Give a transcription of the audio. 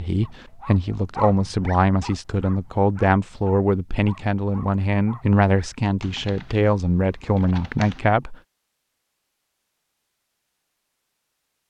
and he looked almost sublime as he stood on the cold, damp floor with a penny candle in one hand, in rather scanty shirt tails and red Kilmarnock nightcap.